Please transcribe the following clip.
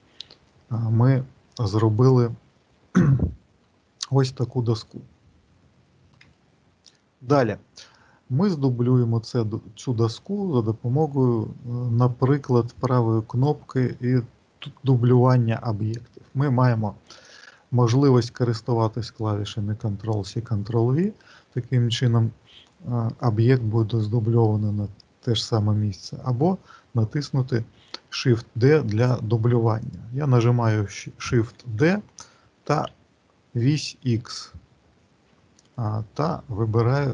ми зробили ось таку доску. Далі ми здублюємо цю доску за допомогою, наприклад, правої кнопки і дублювання об'єктів. Ми маємо можливість користуватись клавішами Ctrl-C, Ctrl-V. Таким чином об'єкт буде здубльований на те ж саме місце. Або натиснути Shift-D для дублювання. Я нажимаю Shift-D та вісь X. Та вибираю